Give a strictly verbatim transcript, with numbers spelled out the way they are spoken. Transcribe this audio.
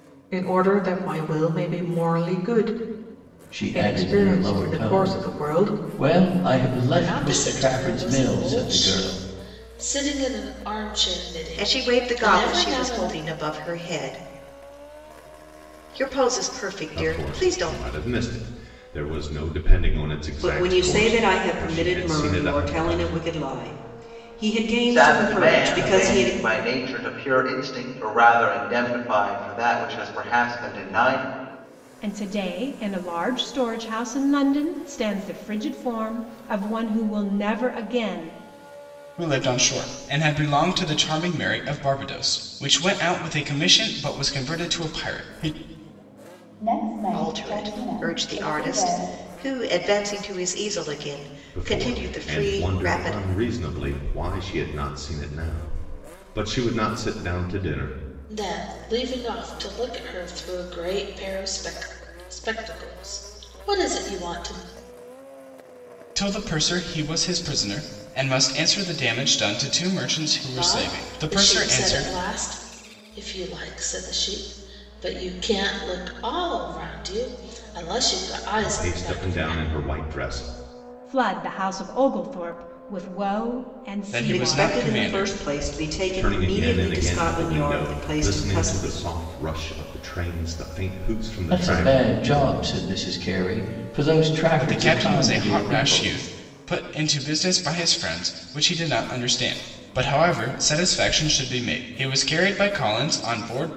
in order that my will may be morally good. She in experience in the tone. Course of the world. Well, I have left Mister Trafford's mill, said the girl. Sitting in an armchair knitting. And she waved the goblet she was holding above her head. Your pose is perfect, dear. Please don't. I might have missed it. There was no depending on its exact But when you course, say that I have permitted Merlin, you are telling a wicked lie. He had gained some courage because he had... by nature to pure instinct, or rather indemnified for that which has perhaps been denied. And today, in a large storage house in London, stands the frigid form of one who will never again... who lived on shore, and had belonged to the charming Mary of Barbados, which went out with a commission but was converted to a pirate. He... Alter it, urged the artist, who, advancing to his easel again, Before, continued the free, and rapid... unreasonably why she had not seen it now. But she would not sit down to dinner. Then, leaving off to look at her through a great pair of spec spectacles. What is it you want to... Till the purser he was his prisoner, and must answer the damage done to two merchants who were slaving. The purser answered... at last, if you like, said the sheep. But you can't look all around you, unless you've got eyes. Paced up and down in her white dress. Flood the house of Oglethorpe with woe and sin. He was expected in the first place to be taken Turning immediately again and to again Scotland Yard and placed in custody. To the soft rush of the trains, the faint hoots from the That's train. That's a bad job, said Missus Carey, for those Traffords. The captain was a hot, rash youth, put into business by his friends, which he did not understand. But however, satisfaction should be made. He was carried by Collins on board